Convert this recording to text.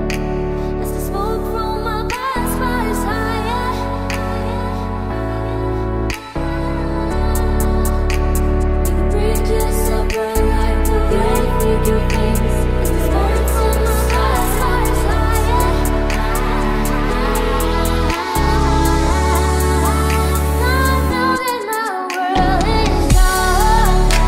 (no speech)